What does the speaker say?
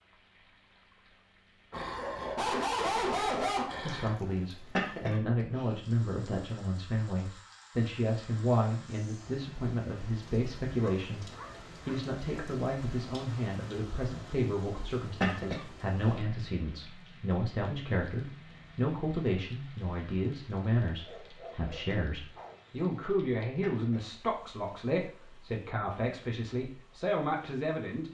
Miss Bumblebees, and an unacknowledged member of that gentleman's family. Then she asked him why, in the disappointment of his base speculation, he does not take her life with his own hand under the present favorable circumstances. Had no antecedents, no established character, no cultivation, no ideas, no manners. Have shares. You'll cool your heels in the stocks, Locksley, said Carfax viciously. Sale match is evident.